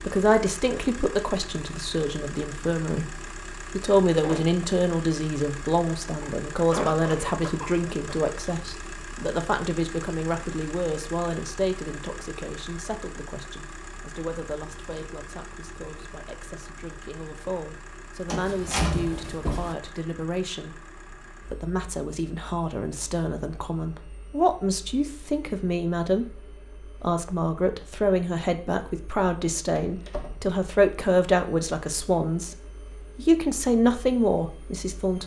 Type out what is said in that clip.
because I distinctly put the question to the surgeon of the infirmary. He told me there was an internal disease of long standing caused by Leonard's habit of drinking to excess, that the fact of his becoming rapidly worse while in a state of intoxication settled the question as to whether the last fatal attack was caused by excessive drinking or the fall. So the man was subdued to a quiet deliberation, but the matter was even harder and sterner than common. "What must you think of me, madam?" asked Margaret, throwing her head back with proud disdain, till her throat curved outwards like a swan's. "You can say nothing more, Mrs. Thornton.